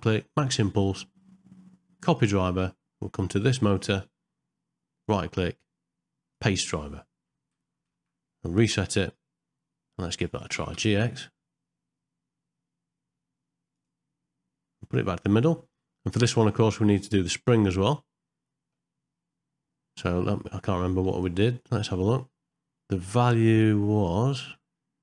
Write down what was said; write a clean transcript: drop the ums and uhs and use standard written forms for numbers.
click max impulse, copy driver, we'll come to this motor, right click, paste driver. We'll reset it, and let's give that a try. GX. Put it back to the middle. And for this one, of course, we need to do the spring as well. So I can't remember what we did. Let's have a look. The value was